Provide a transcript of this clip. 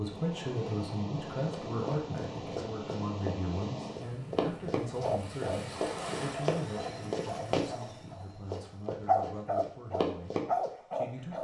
I was quite sure that there was some witchcraft or art magic at work among her dear ones, and after consulting servants, it was realized that she was not herself her plans for neither her brother or her wife. She betook